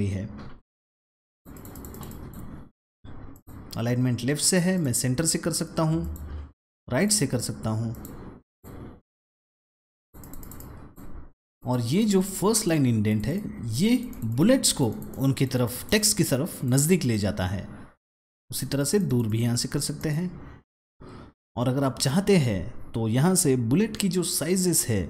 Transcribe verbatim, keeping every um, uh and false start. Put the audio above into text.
है। Alignment left से है, मैं सेंटर से कर सकता हूँ, राइट से कर सकता हूँ। और ये जो फर्स्ट लाइन इंडेंट है ये बुलेट्स को उनकी तरफ, टेक्स्ट की तरफ नज़दीक ले जाता है। उसी तरह से दूर भी यहाँ से कर सकते हैं। और अगर आप चाहते हैं तो यहाँ से बुलेट की जो साइजेस है